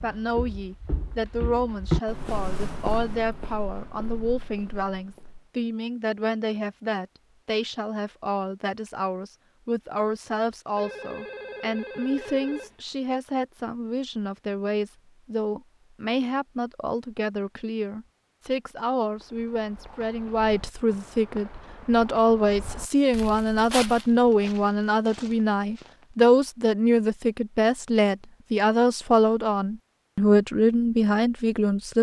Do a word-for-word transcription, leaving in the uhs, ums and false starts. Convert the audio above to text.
But know ye, that the Romans shall fall with all their power on the wolfing dwellings, deeming that when they have that, they shall have all that is ours, with ourselves also. And methinks she has had some vision of their ways, though mayhap not altogether clear. Six hours we went spreading wide through the thicket, not always seeing one another, but knowing one another to be nigh. Those that knew the thicket best led, the others followed on. Who had ridden behind Wiglund's